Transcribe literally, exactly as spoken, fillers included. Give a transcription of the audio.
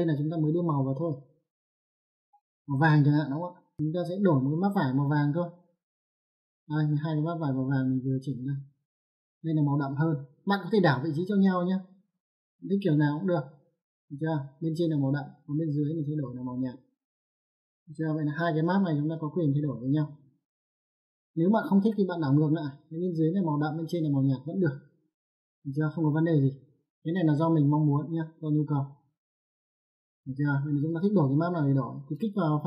đây là chúng ta mới đưa màu vào thôi, màu vàng chẳng hạn, đúng không ạ? Chúng ta sẽ đổi một cái map vải màu vàng thôi. Đây, hai cái map vải màu vàng mình vừa chỉnh đây, đây là màu đậm hơn. Bạn có thể đảo vị trí cho nhau nhé, thích kiểu nào cũng được, được chưa? Bên trên là màu đậm, còn bên dưới mình sẽ đổi là màu nhạt, được chưa? Vậy là hai cái map này chúng ta có quyền thay đổi với nhau. Nếu bạn không thích thì bạn đảo ngược lại, bên dưới là màu đậm, bên trên là màu nhạt vẫn được, được chưa? Không có vấn đề gì. Cái này là do mình mong muốn nhé, do nhu cầu, được chưa? Mình chúng ta thích đổi cái map nào thì đổi, thì kích vào